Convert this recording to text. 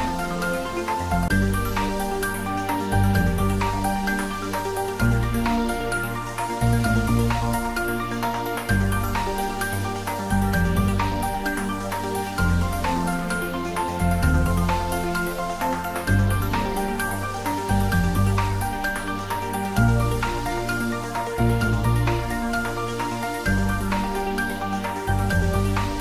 (no speech)